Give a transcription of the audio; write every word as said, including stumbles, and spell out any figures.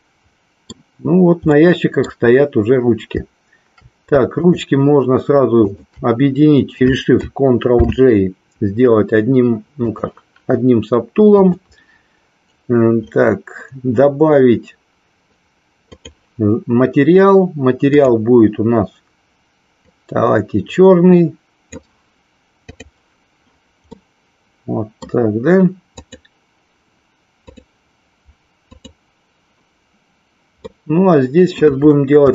Ну вот на ящиках стоят уже ручки. Так, ручки можно сразу объединить через Shift контрол джей, сделать одним, ну как, одним сабтулом. Так, добавить материал. Материал будет у нас, давайте, черный. Вот так, да? Ну а здесь сейчас будем делать